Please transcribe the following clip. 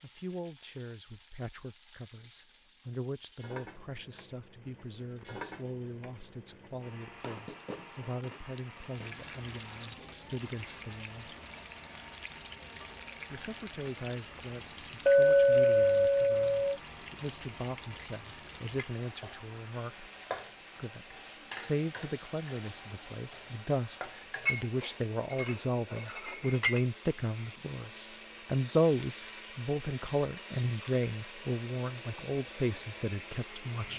A few old chairs with patchwork covers, under which the more precious stuff to be preserved had slowly lost its quality of color, without imparting pleasure to any eye, stood against the wall. The secretary's eyes glanced with so much meaning in them at the walls, that Mr. Broughton said, as if in answer to a remark, that, save for the cleanliness of the place, the dust, into which they were all resolving, would have lain thick on the floors, and those, both in color and in grain, were worn like old faces that had kept much